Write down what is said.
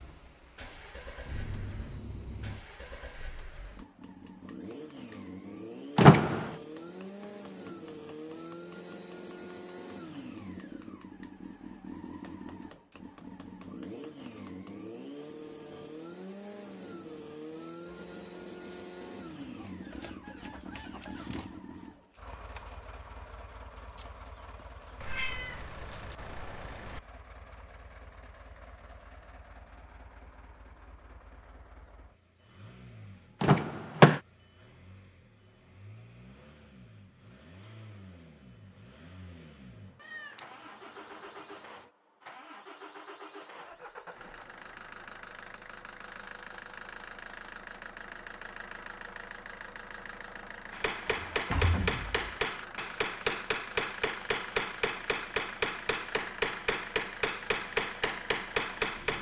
(no speech)